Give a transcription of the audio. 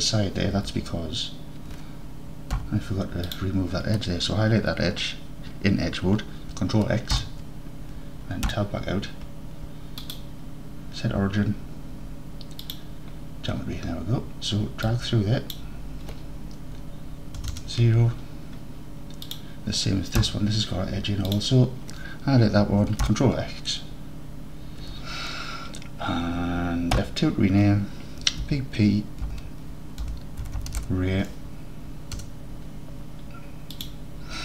side there, that's because I forgot to remove that edge there. So highlight that edge in Edgewood, Control X, and tab back out, set origin, geometry, there we go. So drag through there, 0, the same as this one, this has got an edge in also, highlight that one, Control X, and F2 to rename, Big P, rear,